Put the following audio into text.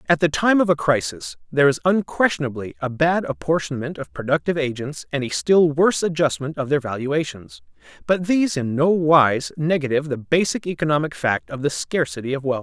At the time of a crisis, there is unquestionably a bad apportionment of productive agents and a still worse adjustment of their valuations. But these in no wise negative the basic economic fact of the scarcity of wealth.